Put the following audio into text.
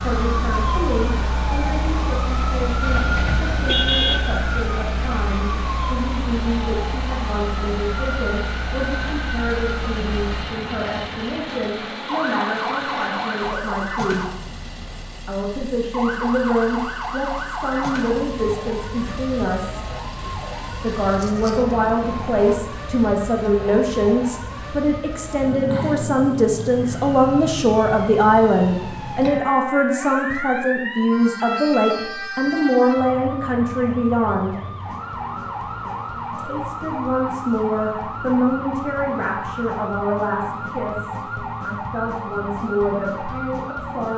For this century, online sophistication has created a culture of fun, TV being the chief advancement in cricket would be compared with speeding, in her estimation, no matter how passionate it might be. Our positions in the room left some little distance between us. The garden was a wild place to my southern notions, but it extended for some distance along the shore of the island, and it offered some pleasant views of the lake and the moorland country beyond. I tasted once more the momentary rapture of our last kiss. I felt once more the pang of sorrow